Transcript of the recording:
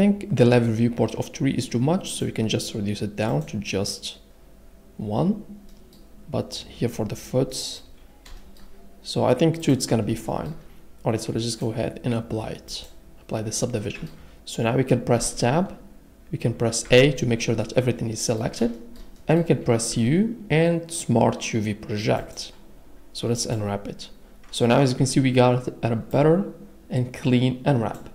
think the level viewport of 3 is too much, so we can just reduce it down to just 1. But here for the foots, so I think 2 is gonna be fine. All right, so let's just go ahead and apply the subdivision. So now we can press tab, we can press A to make sure that everything is selected, and we can press U and Smart UV Project. So let's unwrap it. So now as you can see, we got a better and clean unwrap.